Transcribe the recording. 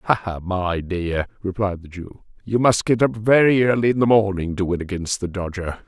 "Ha, my dear," replied the Jew, "you must get up very early in the morning to win against the Dodger.